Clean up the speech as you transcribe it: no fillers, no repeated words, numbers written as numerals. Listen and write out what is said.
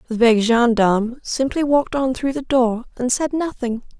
The big gendarme simply walked on through the door and said nothing.